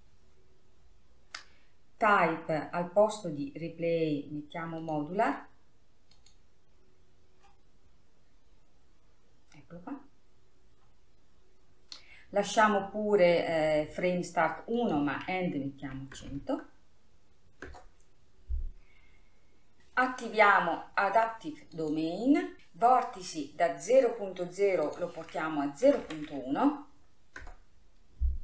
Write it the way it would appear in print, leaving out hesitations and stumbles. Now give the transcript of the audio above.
type al posto di replay mettiamo modular, eccolo qua. Lasciamo pure frame start 1 ma end mettiamo 100. Attiviamo adaptive domain, vortici da 0.0 lo portiamo a 0.1.